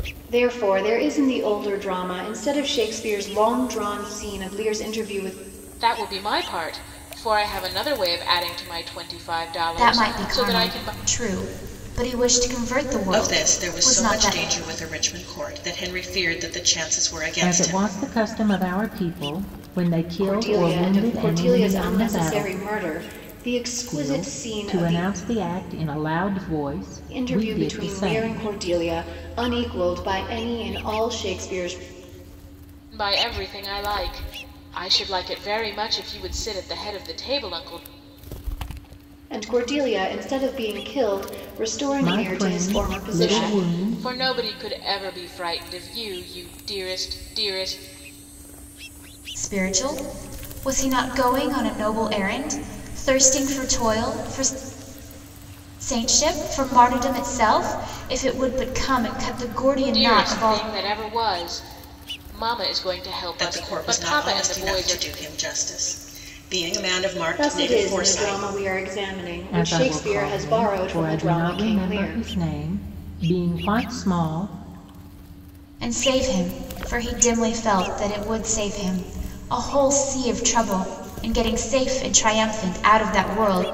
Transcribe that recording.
Therefore, there is in the older drama, instead of Shakespeare's long-drawn scene of Lear's interview with... That will be my part, for I have another way of adding to my $25. That might be so that I can... True, but he wished to convert the world. Of this, there was so much danger with the Richmond court that Henry feared that the chances were against him. As it was the custom of our people, when they killed or wounded Cordelia's unnecessary murder, the exquisite scene to announce the act in a loud voice, interview between Lear and Cordelia, unequaled by any in all Shakespeare's... By everything I like. I should like it very much if you would sit at the head of the table, Uncle. And Cordelia, instead of being killed, restoring Lear to his former position. For nobody could ever be frightened of you, you dearest, dearest... Spiritual? Was he not going on a noble errand? Thirsting for toil, for saintship, for martyrdom itself, if it would but come and cut the Gordian knot of all that ever was. Mama is going to help us, the court was not honest enough to do him justice. Being a man of marked native foresight. Thus it is in the drama we are examining, which Shakespeare has borrowed from the drama King Lear. His name, being quite small, and save him, for he dimly felt that it would save him, a whole sea of trouble, and getting safe and triumphant out of that world